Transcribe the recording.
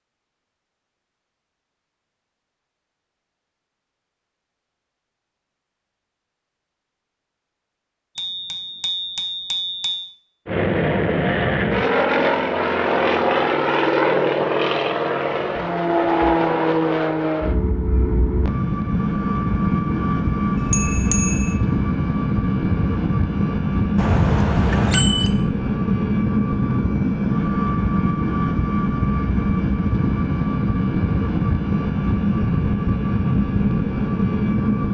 (no speech)